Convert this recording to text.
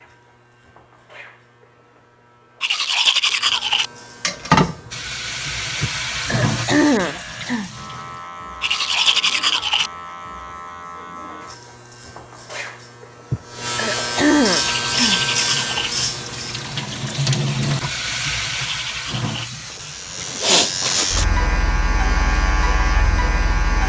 (no speech)